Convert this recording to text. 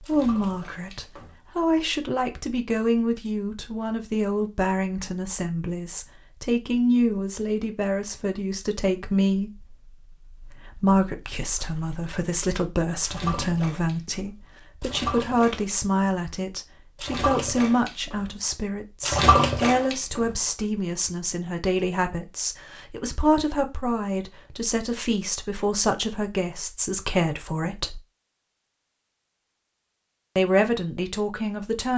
Oh, Margaret, how I should like to be going with you to one of the old Barrington assemblies, taking you as Lady Beresford used to take me." Margaret kissed her mother for this little burst of maternal vanity, but she could hardly smile at it, she felt so much out of spirits, careless to abstemiousness in her daily habits. It was part of her pride to set a feast before such of her guests as cared for it. They were evidently talking of the